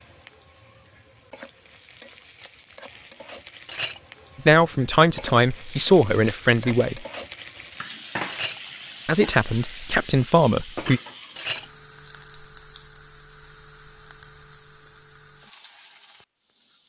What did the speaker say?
Now, from time to time, he saw her in a friendly way. As it happened, Captain Farmer, who